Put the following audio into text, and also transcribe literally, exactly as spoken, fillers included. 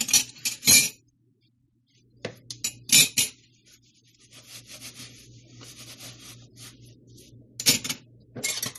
(no speech)